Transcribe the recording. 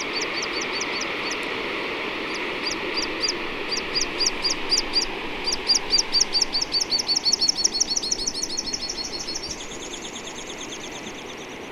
(no speech)